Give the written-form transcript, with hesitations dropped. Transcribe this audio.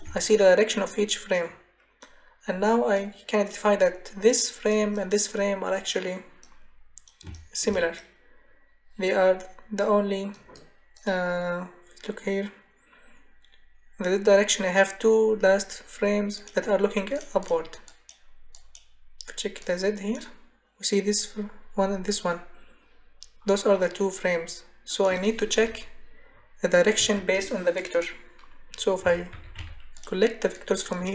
I see the direction of each frame, and now I can identify that this frame and this frame are actually similar. They are the only look here, in this direction I have two last frames that are looking upward. Check the Z here, we see this one and this one. Those are the two frames, so I need to check the direction based on the vector. So if I collect the vectors from here,